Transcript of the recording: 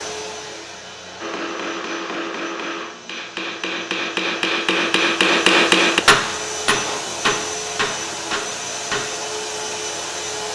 (no speech)